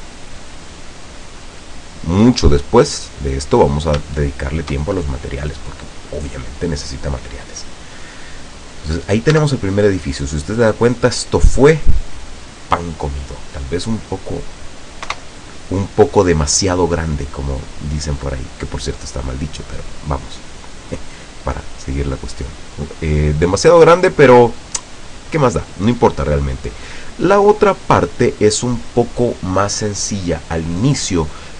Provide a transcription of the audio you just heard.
Mucho después de esto vamos a dedicarle tiempo a los materiales, porque obviamente necesita materiales. Entonces ahí tenemos el primer edificio. Si usted se da cuenta, esto fue pan comido, tal vez un poco demasiado grande, como dicen por ahí, que por cierto está mal dicho, pero vamos, para seguir la cuestión, demasiado grande, pero ¿qué más da? No importa realmente. La otra parte es un poco más sencilla. Al inicio